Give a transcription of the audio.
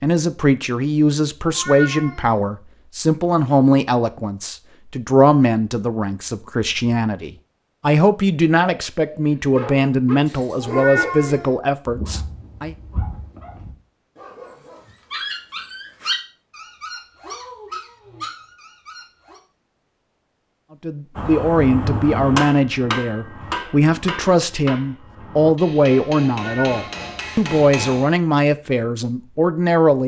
and as a preacher, he uses persuasion power, simple and homely eloquence, to draw men to the ranks of Christianity. I hope you do not expect me to abandon mental as well as physical efforts. To the Orient to be our manager there. We have to trust him all the way or not at all. 2 boys are running my affairs, and ordinarily